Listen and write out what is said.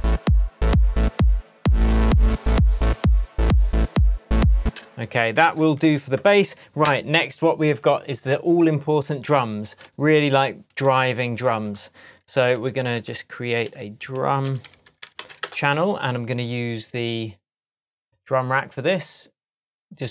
Okay, that will do for the bass. Right, next what we have got is the all-important drums. Really like driving drums. So we're gonna just create a drum channel, and I'm gonna use the drum rack for this.